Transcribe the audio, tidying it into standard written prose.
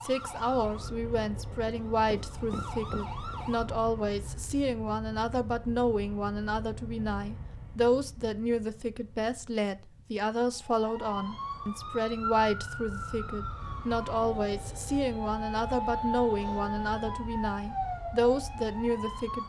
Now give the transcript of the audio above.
6 hours we went, spreading wide through the thicket, not always seeing one another, but knowing one another to be nigh. Those that knew the thicket best led, the others followed on, and spreading wide through the thicket, not always seeing one another, but knowing one another to be nigh. Those that knew the thicket